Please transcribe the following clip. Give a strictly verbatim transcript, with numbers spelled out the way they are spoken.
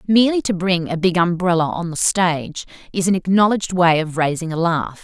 Merely to bring a big umbrella on the stage is an acknowledged way of raising a laugh.